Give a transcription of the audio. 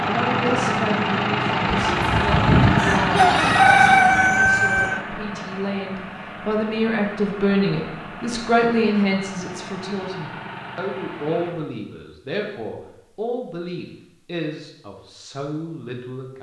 into land by the mere act of burning it. This greatly enhances its fertility. All believers, therefore, all belief is of so little account.